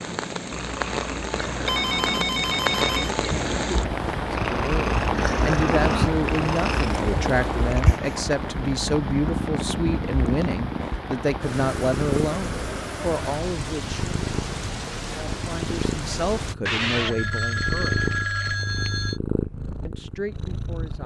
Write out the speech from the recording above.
And did absolutely nothing to attract the men except to be so beautiful, sweet, and winning that they could not let her alone. For all of which Flanders himself could in no way blame her. And straight before his